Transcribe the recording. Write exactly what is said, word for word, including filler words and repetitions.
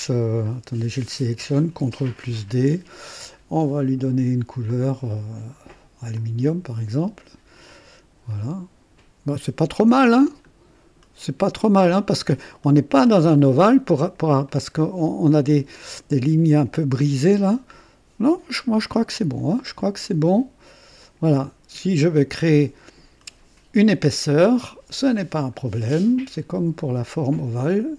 Euh, attendez, je le sélectionne, contrôle plus D. On va lui donner une couleur euh, aluminium par exemple. Voilà. Bon, c'est pas trop mal, hein. C'est pas trop mal, hein, parce qu'on n'est pas dans un ovale, pour, pour, parce qu'on on a des, des lignes un peu brisées là. Non, je, moi je crois que c'est bon, hein, je crois que c'est bon. Voilà, si je veux créer une épaisseur, ce n'est pas un problème, c'est comme pour la forme ovale.